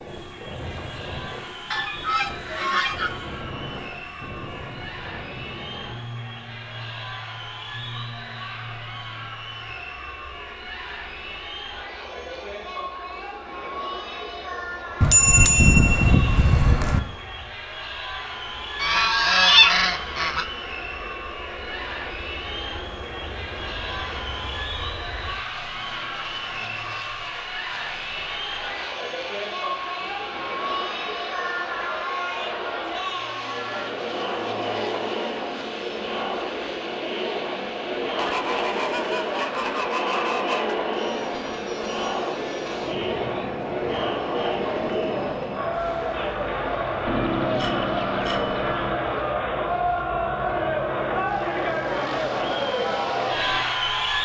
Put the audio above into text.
(no speech)